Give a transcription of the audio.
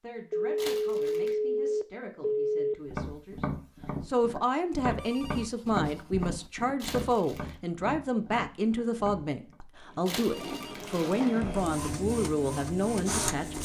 Their dreadful color makes me hysterical, he said to his soldiers. So if I am to have any peace of mind, we must charge the foe and drive them back into the fog bank. I'll do it, for when you're gone, the Boolooroo will have no one to catch